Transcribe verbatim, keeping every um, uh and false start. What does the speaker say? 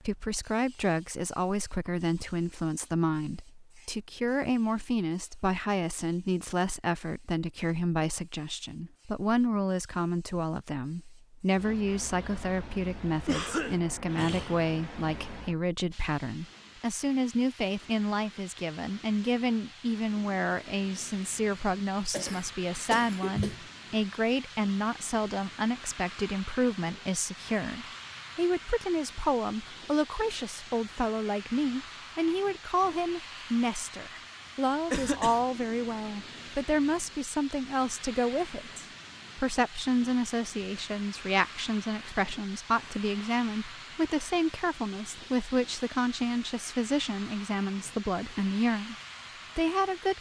To prescribe drugs is always quicker than to influence the mind. To cure a morphinist by Hyacin needs less effort than to cure him by suggestion. But one rule is common to all of them. Never use psychotherapeutic methods in a schematic way like a rigid pattern. As soon as new faith in life is given, and given even where a sincere prognosis must be a sad one, a great and not seldom unexpected improvement is secured. He would put in his poem a loquacious old fellow like me, and he would call him Nestor. Love is all very well, but there must be something else to go with it. Perceptions and associations, reactions and expressions ought to be examined with the same carefulness with which the conscientious physician examines the blood and the urine. They had a good